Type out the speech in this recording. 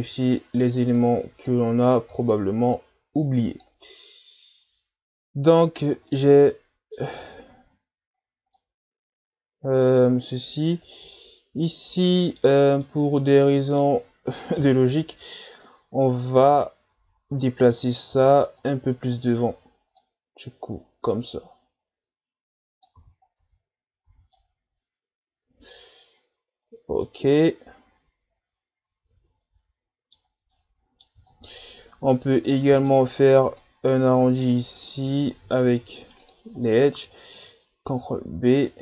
Ici les éléments que l'on a probablement oubliés. Donc j'ai ceci ici pour des raisons de logique, on va déplacer ça un peu plus devant, du coup comme ça. Ok, on peut également faire un arrondi ici avec les edges. CTRL B.